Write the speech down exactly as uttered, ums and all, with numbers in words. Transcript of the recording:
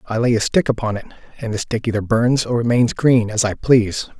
I lay a stick upon it, and the stick either burns or remains green as I please.